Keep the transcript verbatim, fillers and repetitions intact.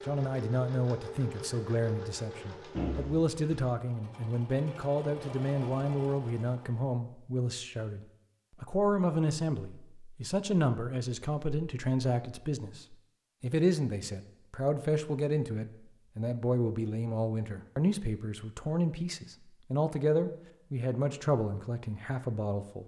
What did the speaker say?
John and I did not know what to think of so glaring a deception. But Willis did the talking, and when Ben called out to demand why in the world we had not come home, Willis shouted, "A quorum of an assembly is such a number as is competent to transact its business. If it isn't," they said, "Proudfesh will get into it, and that boy will be lame all winter." Our newspapers were torn in pieces, and altogether we had much trouble in collecting half a bottle full.